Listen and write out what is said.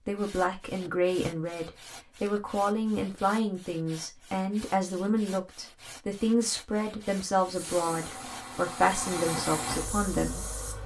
They were black and grey and red. They were crawling and flying things, and, as the women looked, the things spread themselves abroad, or fastened themselves upon them.